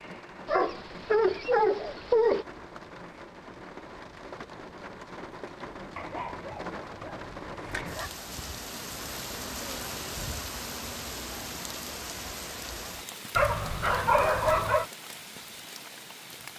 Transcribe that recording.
(no speech)